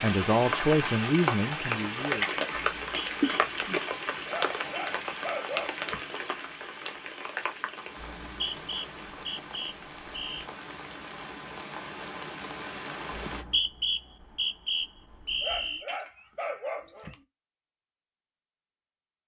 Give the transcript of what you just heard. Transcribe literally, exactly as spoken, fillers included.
And as all choice and reasoning can be really...